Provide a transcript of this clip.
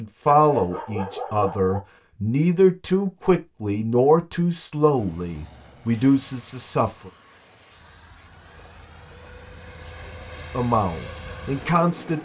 follow each other, neither too quickly nor too slowly, reduces the suffering amount. In constant